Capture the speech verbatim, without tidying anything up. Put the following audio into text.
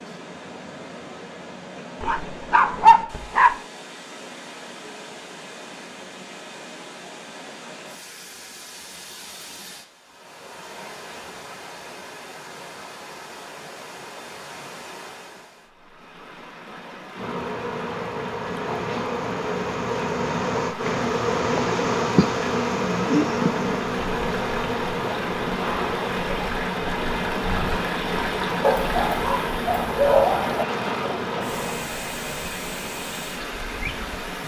(no speech)